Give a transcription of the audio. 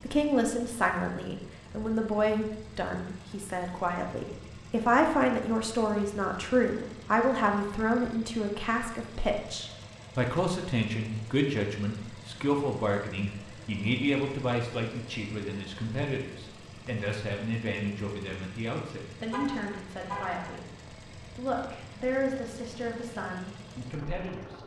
The king listened silently, and when the boy done, he said quietly, "If I find that your story is not true, I will have you thrown into a cask of pitch." By close attention, good judgment, skillful bargaining, he may be able to buy slightly cheaper than his competitors, and thus have an advantage over them at the outset. Then he turned and said quietly, "Look, there is the sister of the sun." And competitors.